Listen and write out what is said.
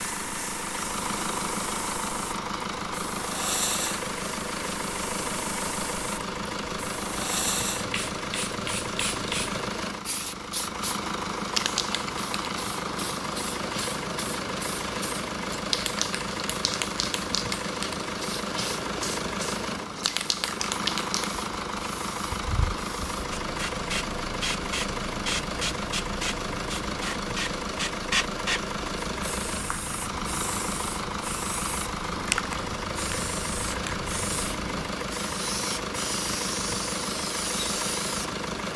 (no speech)